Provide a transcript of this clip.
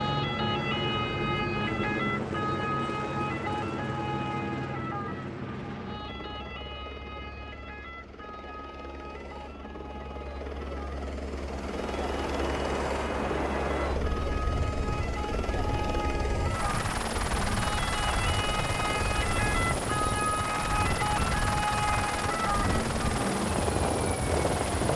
(no speech)